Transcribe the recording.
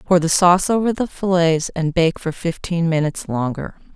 Pour the sauce over the fillets and bake for 15 minutes longer.